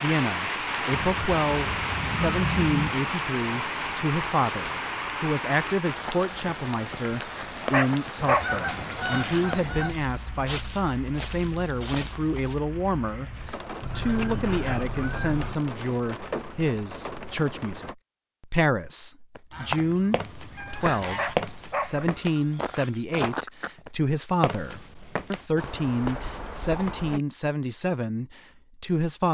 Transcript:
Vienna, April 12, 1783, to his father, who was active as court chapelmeister in Salzburg, and who had been asked by his son in the same letter when it grew a little warmer to look in the attic and send some of his church music. Paris, June 12, 1778, to his father. 13, 1777, to his father.